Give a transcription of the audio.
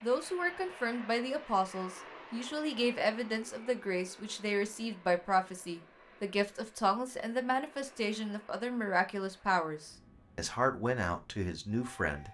Those who were confirmed by the apostles usually gave evidence of the grace which they received by prophecy, the gift of tongues, and the manifestation of other miraculous powers. His heart went out to his new friend,